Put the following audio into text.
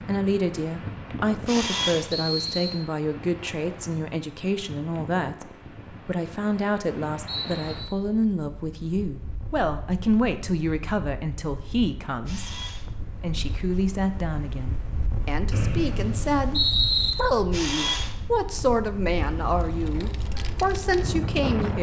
And Alida, dear, I thought at first that I was taken by your good traits and your education and all that, but I found out at last that I had fallen in love with you. Well, I can wait till you recover until he comes. And she coolly sat down again. And to speak and said, Tell me, what sort of man are you? For since you came